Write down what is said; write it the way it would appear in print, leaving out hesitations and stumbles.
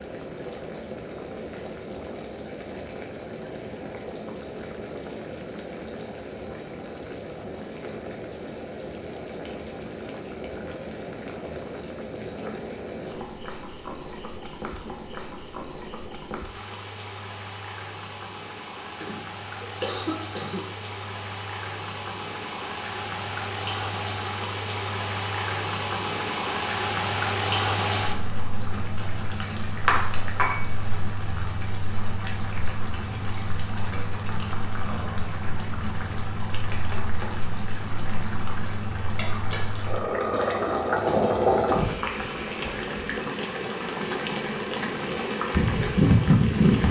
(no speech)